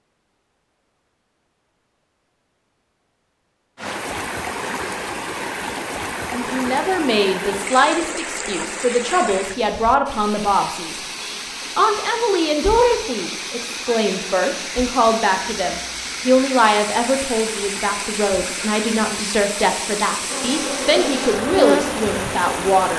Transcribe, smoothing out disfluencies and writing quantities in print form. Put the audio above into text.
And he never made the slightest excuse for the troubles he had brought upon the Bobbseys. "Aunt Emily and Dorothy!" exclaimed Bert, and called back to them. "The only lie I've ever told you is about the road, and I do not deserve death for that. See? Then he could really swim without water."